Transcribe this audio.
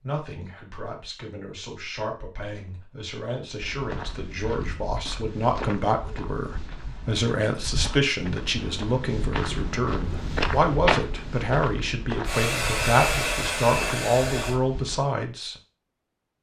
Nothing had perhaps given her so sharp a pang as her aunt's assurance that George Voss would not come back to her, as her aunt's suspicion that she was looking for his return. Why was it that Harry should be acquainted with that which was dark to all the world besides?